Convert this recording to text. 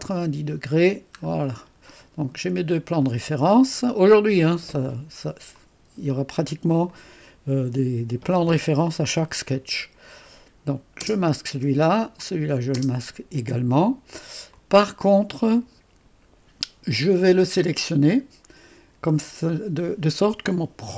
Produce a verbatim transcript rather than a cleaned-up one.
quatre-vingt-dix degrés, voilà. Donc j'ai mes deux plans de référence. Aujourd'hui, hein, ça, ça, il y aura pratiquement euh, des, des plans de référence à chaque sketch. Donc je masque celui-là, celui-là je le masque également. Par contre, je vais le sélectionner comme ça, de, de sorte que mon